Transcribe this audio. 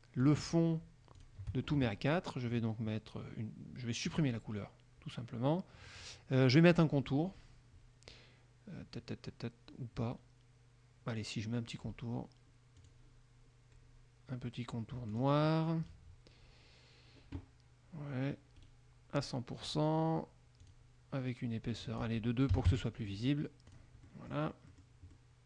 le fond de tous mes A4. Je vais donc mettre je vais supprimer la couleur, tout simplement. Je vais mettre un contour. Ou pas. Allez, si je mets un petit contour noir. Ouais. À 100%. Avec une épaisseur, allez, de 2 pour que ce soit plus visible. Voilà.